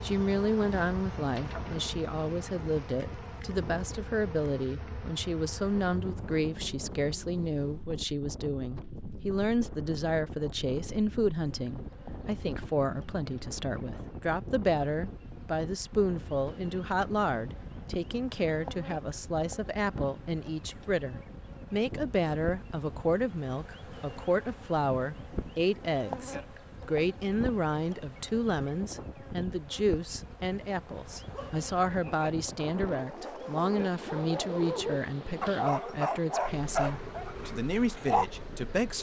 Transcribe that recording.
She merely went on with life as she always had lived it, to the best of her ability, when she was so numbed with grief she scarcely knew what she was doing. He learns the desire for the chase in food hunting. I think 4 are plenty to start with. Drop the batter by the spoonful into hot lard, taking care to have a slice of apple in each fritter. Make a batter of 1 quart of milk, 1 quart of flour, 8 eggs. Grate in the rind of 2 lemons and the juice and apples. I saw her body stand erect, long enough for me to reach her and pick her up after its passing. To the nearest village to beg